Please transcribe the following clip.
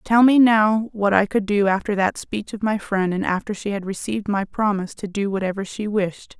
Tell me now what I could do after that speech of my friend and after she had received my promise to do whatever she wished.